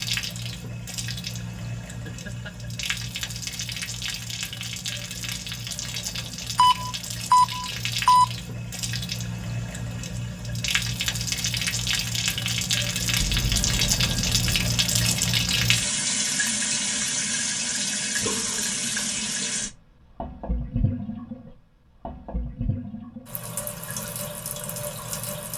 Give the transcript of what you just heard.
(no speech)